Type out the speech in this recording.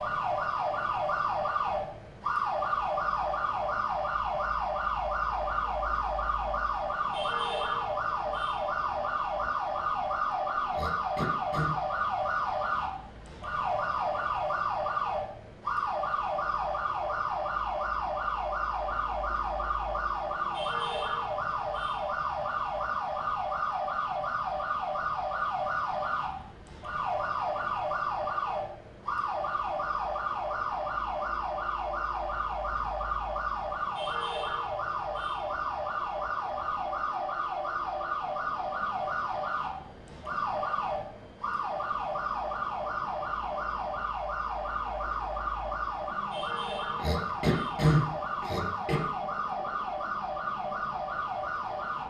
(no speech)